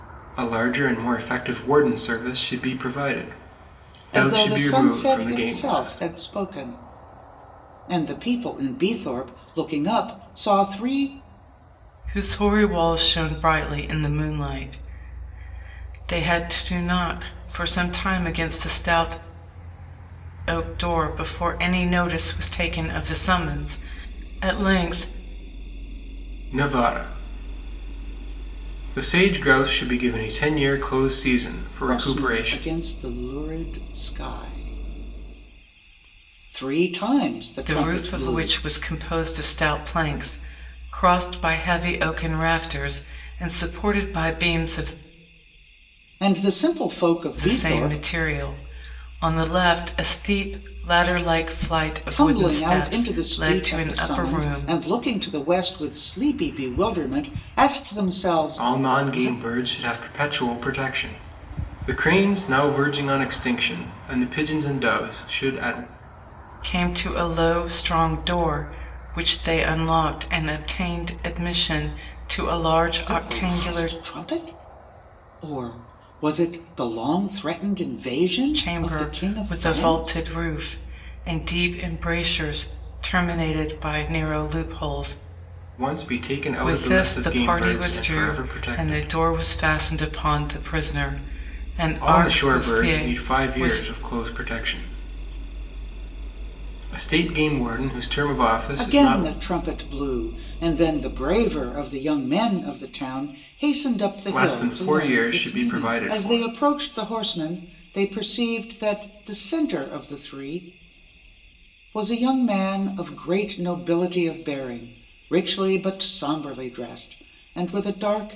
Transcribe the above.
A larger and more effective warden service should be provided. As though the sunset itself had spoken. And the people in Beethorpe, looking up, saw 3 whose hoary walls shone brightly in the moonlight. They had to knock for some time against the stout oak door before any notice was taken of the summons. At length, Nevada. The sage grouse should be given a 10-year closed season for recuperation. Against the lurid sky. 3 times the roof of which was composed of stout planks, crossed by heavy oaken rafters, and supported by beams of the simple folk of the same material. On the left, a steep, ladder-like flight of wooden steps led to an upper room, and looking to the west with sleepy bewilderment, asked themselves, all non-game birds should have perpetual protection. The cranes, now verging on extinction, and the pigeons and doves should came to a low, strong door, which they unlocked and obtained admission to a large octangular trumpet? Or was it the long-threatened invasion chamber of the King of with France? A vaulted roof and deep embrasures terminated by narrow loopholes. Once be taken out of the list of game birds and forever protected. And the door was fastened upon the prisoner. And all the shore birds need 5 years of close protection. A state game warden whose term of office is not... Again the trumpet blew, and then the braver of the young men of the town hastened up the hill. Less than 4 years should be provided As they approached the horsemen, they perceived that the center of the 3 was a young man of great nobility of bearing, richly but somberly dressed, and with a dark